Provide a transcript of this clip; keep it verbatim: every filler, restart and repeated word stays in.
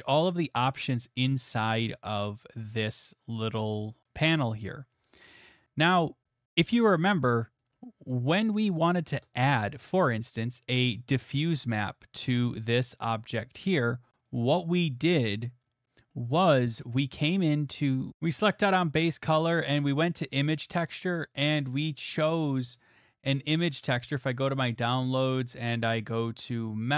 all of the options inside of this little panel here. Now, if you remember, when we wanted to add, for instance, a diffuse map to this object here, what we did was we came into, we selected on base color and we went to image texture and we chose an image texture. If I go to my downloads and I go to